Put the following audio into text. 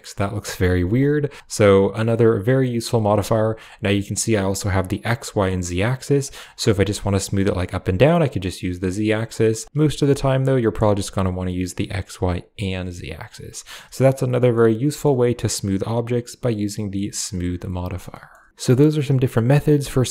That looks very weird. So another very useful modifier. Now you can see I also have the X, Y, and Z axis. So if I just want to smooth it like up and down, I could just use the Z axis. Most of the time though, you're probably just going to want to use the X, Y, and Z axis. So that's another very useful way to smooth objects by using the smooth modifier. So those are some different methods for